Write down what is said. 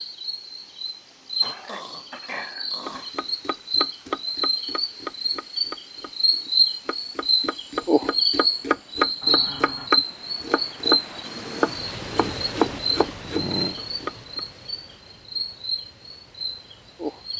(no speech)